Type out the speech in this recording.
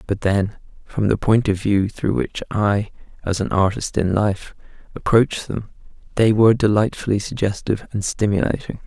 But then, from the point of view through which I, as an artist in life, approach them, they were delightfully suggestive and stimulating.